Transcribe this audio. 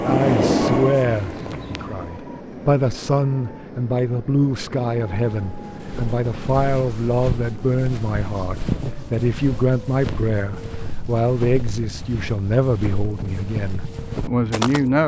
"I swear," he cried, "by the sun and by the blue sky of heaven, and by the fire of love that burns my heart, that if you grant my prayer, while they exist you shall never behold me again." It was a new note.